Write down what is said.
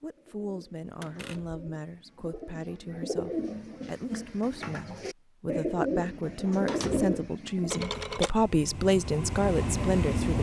"What fools men are in love matters," quoth Patty to herself. "At least most men." With a thought backward to Mark's sensible choosing, the poppies blazed in scarlet splendor through the